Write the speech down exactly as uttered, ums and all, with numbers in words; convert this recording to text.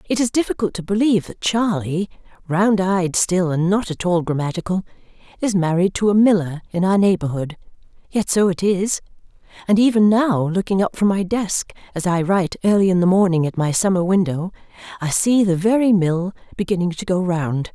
It is difficult to believe that Charlie, round-eyed still and not at all grammatical, is married to a miller in our neighbourhood. Yet so it is. And even now, looking up from my desk as I write early in the morning at my summer window, I see the very mill beginning to go round.